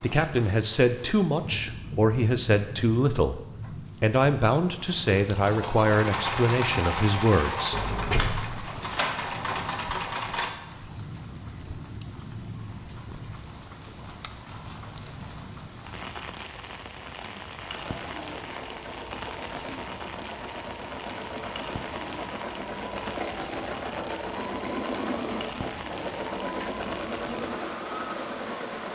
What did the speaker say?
The captain has said too much, or he has said too little, and I am bound to say that I require an explanation of his words.